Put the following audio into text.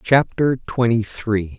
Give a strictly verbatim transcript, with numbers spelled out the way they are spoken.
Chapter twenty-three.